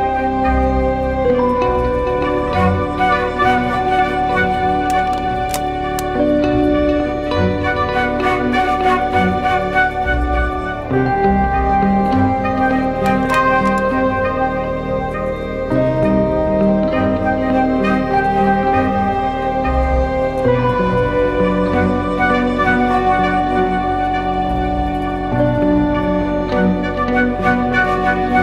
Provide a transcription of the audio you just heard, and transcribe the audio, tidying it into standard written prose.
(no speech)